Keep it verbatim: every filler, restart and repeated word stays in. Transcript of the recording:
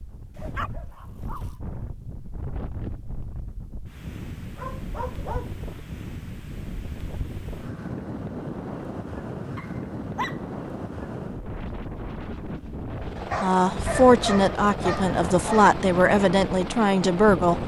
A fortunate occupant of the flat they were evidently trying to burgle.